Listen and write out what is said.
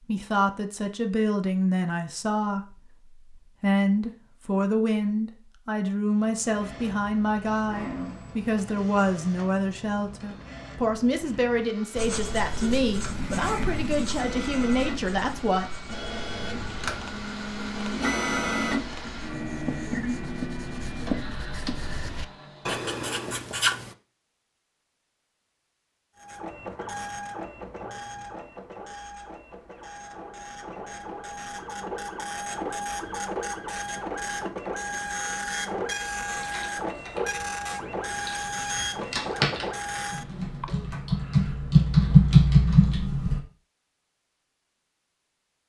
Methought that such a building then I saw, and, for the wind, I drew myself behind my guide, because there was no other shelter. Of course, Mrs. Barry didn't say just that to me, but I'm a pretty good judge of human nature, that's what.